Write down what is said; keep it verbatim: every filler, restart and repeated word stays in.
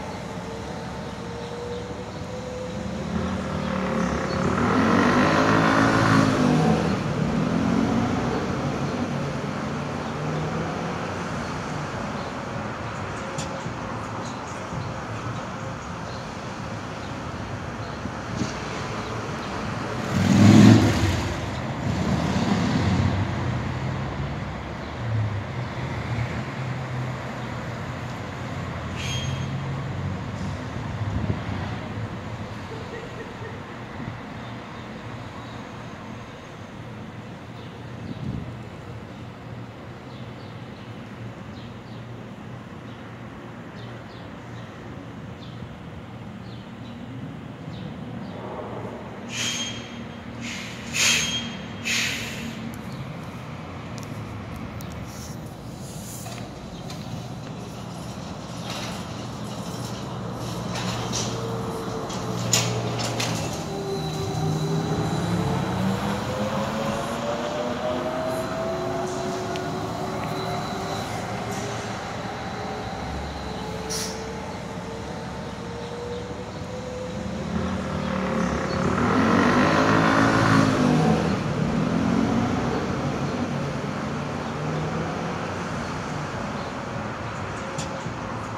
(no speech)